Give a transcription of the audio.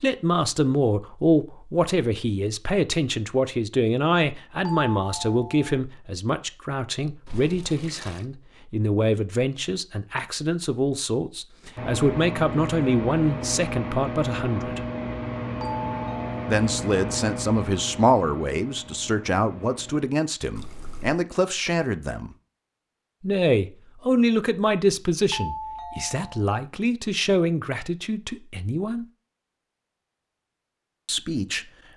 Let Master More, or whatever he is, pay attention to what he is doing, and I and my master will give him as much grouting ready to his hand, in the way of adventures and accidents of all sorts, as would make up not only 1 second part, but 100. Then Slid sent some of his smaller waves to search out what stood against him, and the cliffs shattered them. Nay, only look at my disposition. Is that likely to show ingratitude to anyone? Speech